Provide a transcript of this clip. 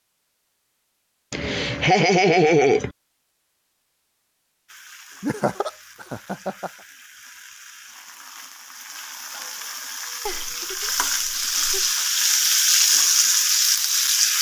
(no speech)